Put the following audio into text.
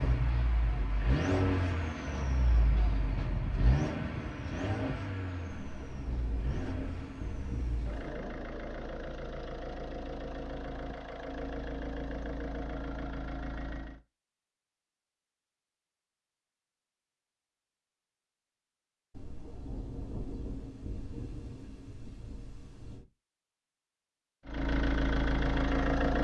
(no speech)